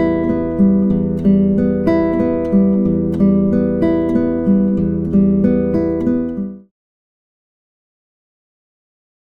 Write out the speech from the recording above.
(no speech)